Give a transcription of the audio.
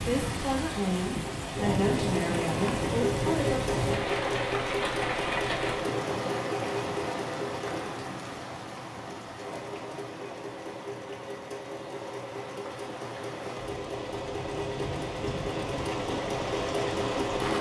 This doesn't mean the notionary of it is perfect.